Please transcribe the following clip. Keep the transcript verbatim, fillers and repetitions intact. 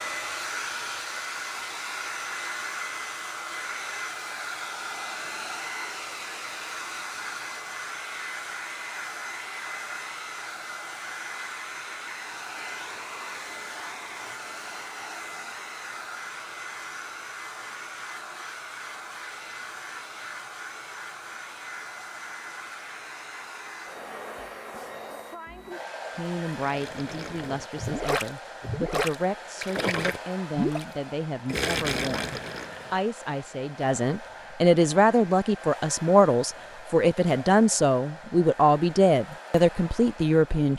Clean and bright and deeply lustrous as ever, with a direct, searching look in them that they have never worn. Ice, I say, doesn't, and it is rather lucky for us mortals, for if it had done so, we would all be dead. Rather complete the European